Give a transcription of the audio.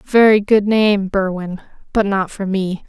Very good name, Berwin, but not for me.